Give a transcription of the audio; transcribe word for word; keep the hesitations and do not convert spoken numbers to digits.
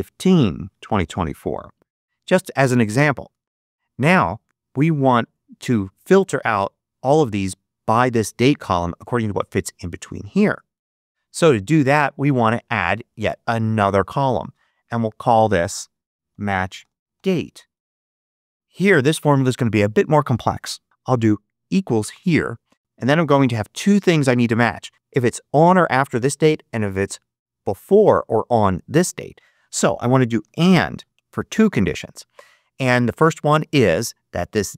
fifteenth, twenty twenty-four. Just as an example. Now, we want to filter out all of these by this date column according to what fits in between here. So to do that, we want to add yet another column, and we'll call this match date. Here, this formula is going to be a bit more complex. I'll do equals here, and then I'm going to have two things I need to match. If it's on or after this date, and if it's before or on this date. So I want to do and for two conditions. And the first one is that this